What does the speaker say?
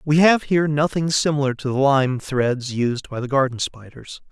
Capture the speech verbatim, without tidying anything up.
We have here nothing similar to the lime threads used by the garden spiders.